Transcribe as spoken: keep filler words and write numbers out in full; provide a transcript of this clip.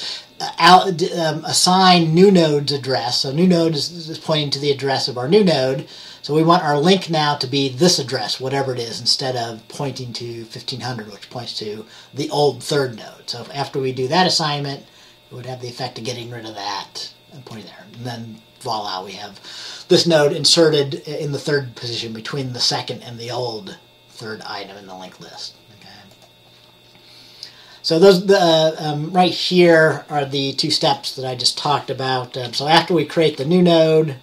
out, um, assign new node's address. So new node is, is pointing to the address of our new node. So we want our link now to be this address, whatever it is, instead of pointing to fifteen hundred, which points to the old third node. So after we do that assignment, it would have the effect of getting rid of that and pointing there. And then voila, we have this node inserted in the third position between the second and the old third item in the linked list. So those the, uh, um, right here are the two steps that I just talked about. Um, so after we create the new node,